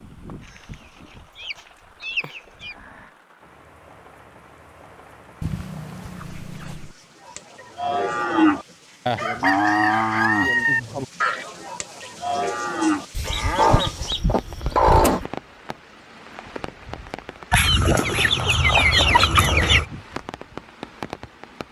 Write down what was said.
(no speech)